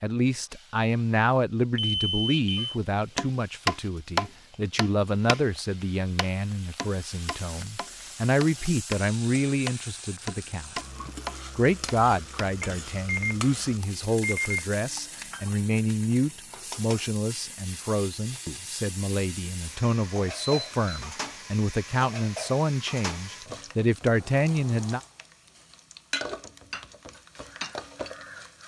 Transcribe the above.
At least I am now at liberty to believe, without too much fatuity, that you love another," said the young man in a caressing tone, "and I repeat that I'm really interested for the Count." "Great God!" cried D'Artagnan, loosing his hold of her dress, and remaining mute, motionless, and frozen, said Milady in a tone of voice so firm, and with a countenance so unchanged, that if D'Artagnan had not